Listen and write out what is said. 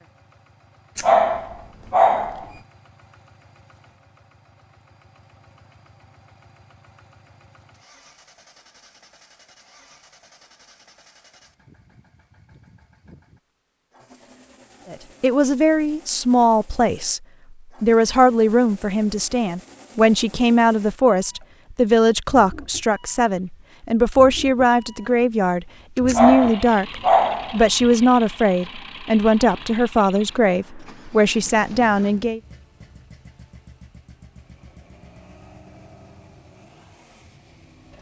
It was a very small place. There was hardly room for him to stand. When she came out of the forest the village clock struck 7, and before she arrived at the graveyard it was nearly dark. But she was not afraid, and went up to her father's grave, where she sat down and gave